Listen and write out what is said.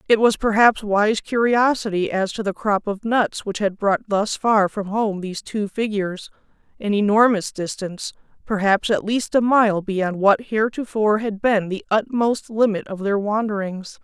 It was perhaps wise curiosity as to the crop of nuts which had brought thus far from home these two figures, an enormous distance, perhaps at least a mile beyond what heretofore had been the utmost limit of their wanderings.